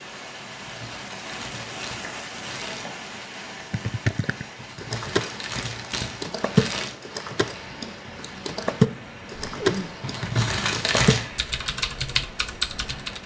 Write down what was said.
(no speech)